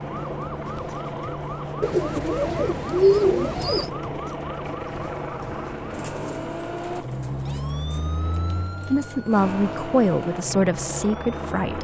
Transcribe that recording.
Innocent love recoiled with a sort of sacred fright.